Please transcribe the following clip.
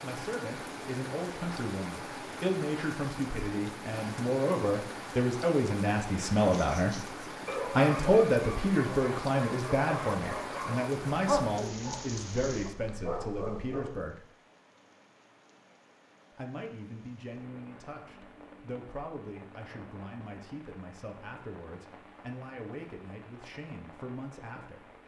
My servant is an old countrywoman, ill-natured from stupidity, and, moreover, there is always a nasty smell about her. I am told that the Petersburg climate is bad for me, and that with my small means it is very expensive to live in Petersburg. I might even be genuinely touched, though probably I should grind my teeth at myself afterwards and lie awake at night with shame for months after.